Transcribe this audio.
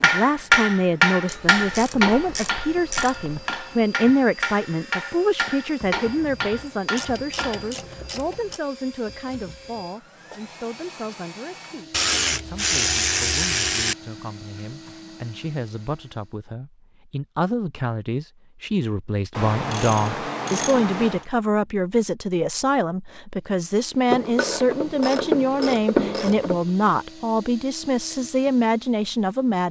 The last time they had noticed them was at the moment of Peter's ducking, when in their excitement the foolish creatures had hidden their faces on each other's shoulders, rolled themselves into a kind of ball, and stowed themselves under a seat. In some places a woman is used to accompany him, and she has a Buttertub with her. In other localities she is replaced by a dog. Is going to be to cover up your visit to the asylum, because this man is certain to mention your name, and it will not all be dismissed as the imagination of a madman.